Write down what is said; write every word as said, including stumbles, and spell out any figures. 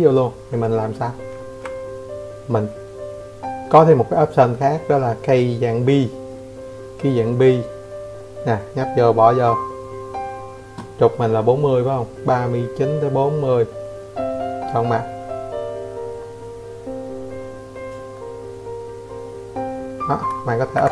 vô luôn thì mình làm sao? Mình có thêm một cái option khác, đó là key dạng bi. Key dạng bi nè, nhấp vô bỏ vô. Trục mình là bốn mươi phải không? ba mươi chín tới bốn mươi. Chọn mặt. Đó, bạn có thể